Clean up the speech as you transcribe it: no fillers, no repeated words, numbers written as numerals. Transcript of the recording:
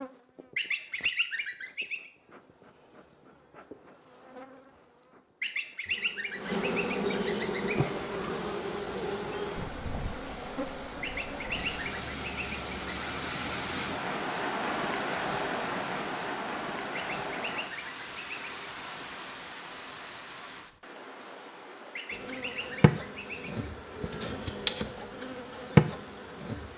(no speech)